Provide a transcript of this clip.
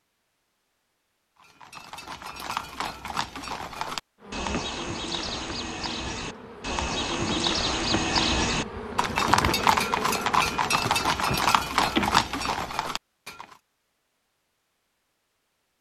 (no speech)